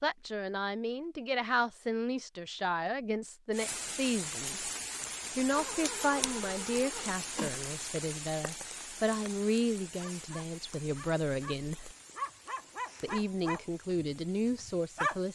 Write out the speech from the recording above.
Fletcher and I mean to get a house in Leicestershire against the next season. Do not be frightened, my dear Catherine, whispered Isabella, but I'm really going to dance with your brother again. The evening concluded, a new source of felicity